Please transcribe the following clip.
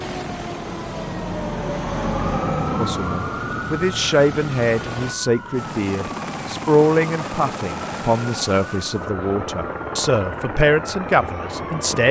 Musselman, with his shaven head and his sacred beard, sprawling and puffing upon the surface of the water. "Sir, for parents and governors instead?"